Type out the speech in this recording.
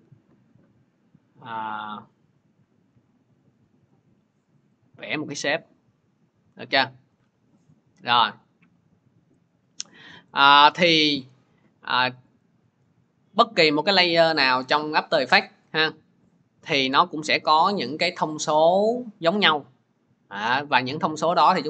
vẽ một cái shape, được chưa? Rồi bất kỳ một cái layer nào trong After Effects ha, thì nó cũng sẽ có những cái thông số giống nhau, và những thông số đó thì